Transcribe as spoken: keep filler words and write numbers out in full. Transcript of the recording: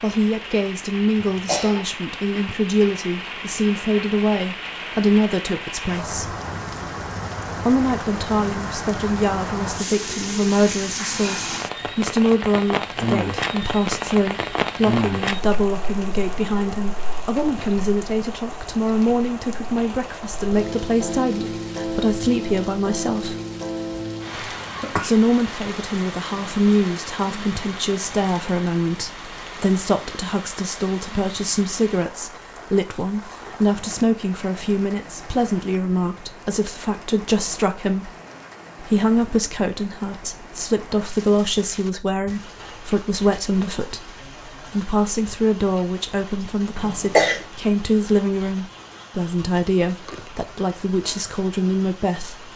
While he yet gazed in mingled astonishment and incredulity, the scene faded away, and another took its place. On the night when Tarling of Scotland Yard was the victim of a murderous assault, Mister Norbury unlocked the gate and passed through, locking and double-locking the gate behind him. A woman comes in at eight o'clock tomorrow morning to cook my breakfast and make the place tidy, but I sleep here by myself. Sir Norman favoured him with a half-amused, half-contemptuous stare for a moment, then stopped at a huckster's stall to purchase some cigarettes, lit one, and after smoking for a few minutes, pleasantly remarked, as if the fact had just struck him. He hung up his coat and hat, slipped off the galoshes he was wearing, for it was wet underfoot, and passing through a door which opened from the passage, came to his living room. Pleasant idea, that like the witch's cauldron in Macbeth,